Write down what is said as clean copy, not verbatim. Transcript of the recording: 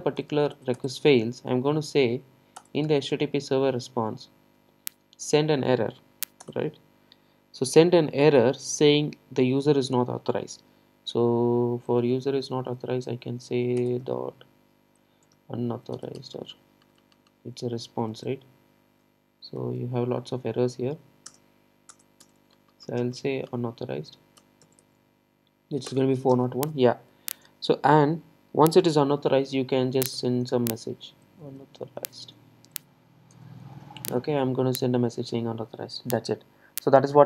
particular request fails, I'm going to say in the HTTP server response, send an error, right? So send an error saying the user is not authorized. So for user is not authorized, I can say dot unauthorized, or it's a response, right? So you have lots of errors here. So I'll say unauthorized. It's going to be 401. Yeah. So and once it is unauthorized, you can just send some message unauthorized. Okay, I'm going to send a message saying unauthorized. That's it. So that is what